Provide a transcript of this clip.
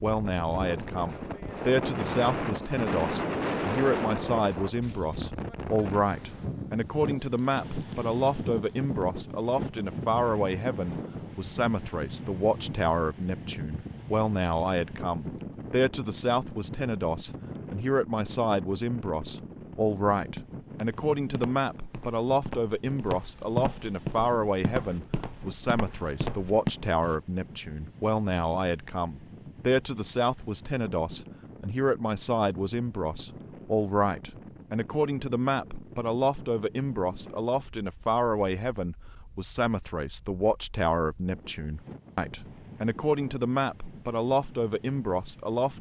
Well now, I had come. There to the south was Tenedos, and here at my side was Imbros. All right, and according to the map, but aloft over Imbros, aloft in a faraway heaven, was Samothrace, the watchtower of Neptune. Well now, I had come. There to the south was Tenedos, and here at my side was Imbros. All right, and according to the map, but aloft over Imbros, aloft in a faraway heaven, was Samothrace, the watchtower of Neptune. Well now, I had come. There to the south was Tenedos, and here at my side was Imbros. All right, and according to the map, but aloft over Imbros, aloft in a faraway heaven, was Samothrace, the watchtower of Neptune. Right, and according to the map, but aloft over Imbros, aloft